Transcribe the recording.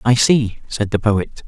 "I see," said the poet.